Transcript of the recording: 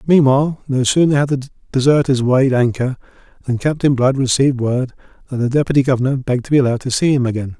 Meanwhile, no sooner had the deserters weighed anchor than Captain Blood received word that the Deputy Governor begged to be allowed to see him again.